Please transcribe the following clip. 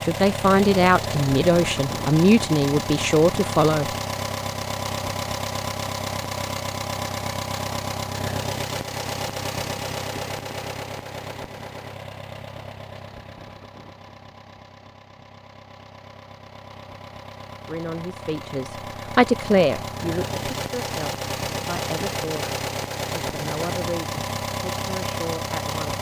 Should they find it out in mid-ocean, a mutiny would be sure to follow. Grin on his features. I declare, you look the picture of health if I ever saw, and for no other reason, take her ashore at once.